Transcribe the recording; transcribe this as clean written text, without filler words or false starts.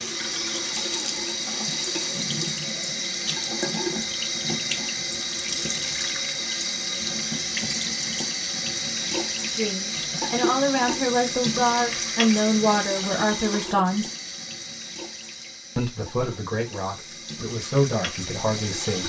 And all around her was the dark, unknown water where Arthur was gone. To the foot of the great rock, but it was so dark he could hardly see.